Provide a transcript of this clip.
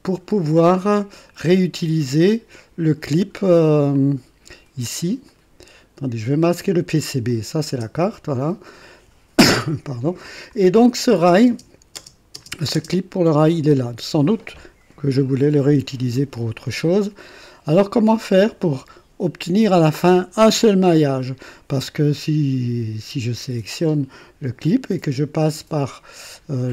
pour pouvoir réutiliser le clip ici. Attendez, je vais masquer le PCB. Ça, c'est la carte, voilà. Pardon. Et donc, ce rail, ce clip pour le rail, il est là. Sans doute que je voulais le réutiliser pour autre chose. Alors, comment faire pour obtenir à la fin un seul maillage? Parce que si je sélectionne le clip et que je passe par